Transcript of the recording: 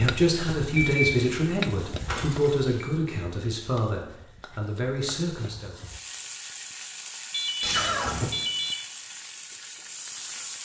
We have just had a few days' visit from Edward, who brought us a good account of his father and the very circumstances.